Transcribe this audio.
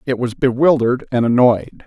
It was bewildered and annoyed.